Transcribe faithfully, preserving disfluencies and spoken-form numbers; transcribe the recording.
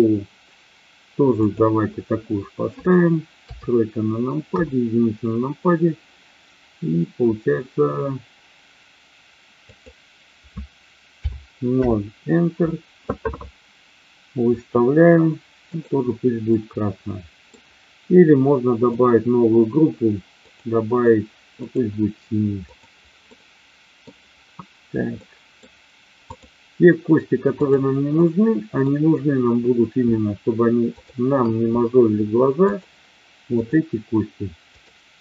U. Тоже давайте такую же поставим. Тройка на нампаде, единица на нампаде. И получается ноль. Enter. Выставляем. И тоже пусть будет красная. Или можно добавить новую группу. Добавить, ну, пусть будет синий. Так. Те кости, которые нам не нужны, они нужны нам будут именно, чтобы они нам не мозолили глаза. Вот эти кости.